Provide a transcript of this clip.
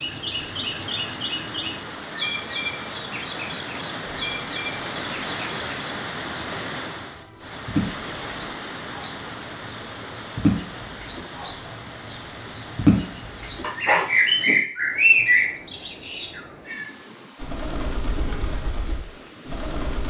(no speech)